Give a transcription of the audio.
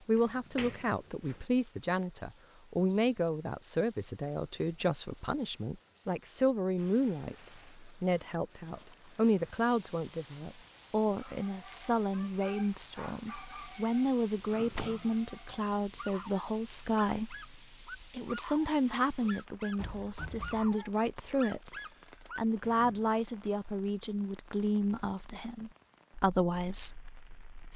We will have to look out that we please the janitor, or we may go without service a day or two just for punishment. Like silvery moonlight, Ned helped out. Only the clouds won't develop. Or in a sullen rainstorm, when there was a grey pavement of clouds over the whole sky. It would sometimes happen that the winged horse descended right through it, and the glad light of the upper region would gleam after him. Otherwise,